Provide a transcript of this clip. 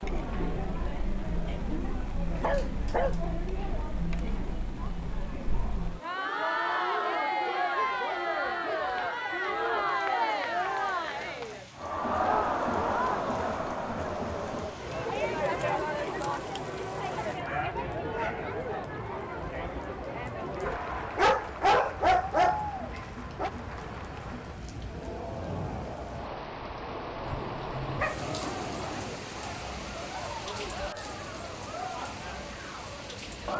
(no speech)